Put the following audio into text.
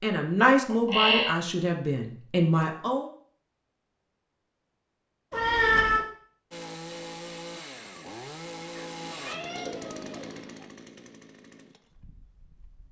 and a nice nobody I should have been. In my own